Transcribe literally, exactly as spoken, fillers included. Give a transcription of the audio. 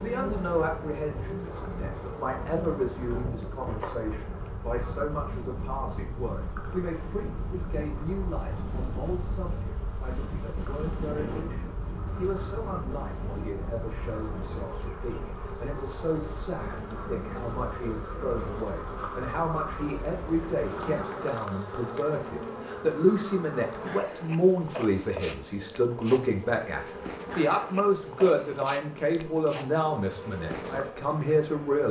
be under no apprehension, Mister Kent, that by ever resuming this conversation by so much as a passing word, we may frequently gain new light on old subjects by looking at word derivation. He was so unlike what he had ever shown himself to be, and it was so sad to think how much he had thrown away, and how much he every day kept down and perverted, that Lucy Manette wept mournfully for him as he stood looking back at her. The utmost good that I am capable of now, Miss Manette, I have come here to realize.